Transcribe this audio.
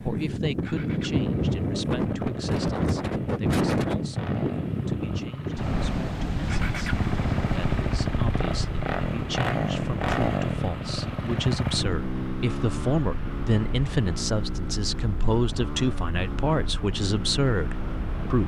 For if they could be changed in respect to existence, they must also be able to be changed in respect to essence. That is, obviously, be changed from true to false, which is absurd. If the former, then infinite substance is composed of two finite parts, which is absurd.